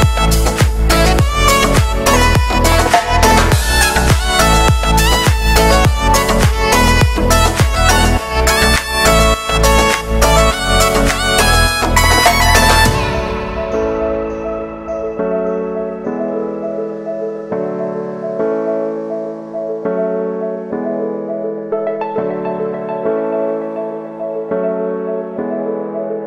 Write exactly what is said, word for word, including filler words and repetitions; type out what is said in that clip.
(no speech)